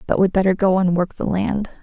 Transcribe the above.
but would better go and work the land.